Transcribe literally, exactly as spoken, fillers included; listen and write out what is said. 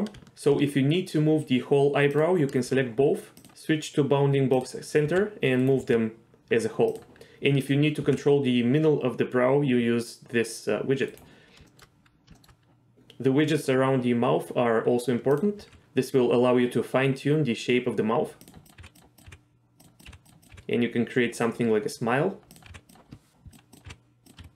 So if you need to move the whole eyebrow, you can select both, switch to bounding box center and move them as a whole. And if you need to control the middle of the brow, you use this uh, widget. The widgets around the mouth are also important. This will allow you to fine-tune the shape of the mouth. And you can create something like a smile.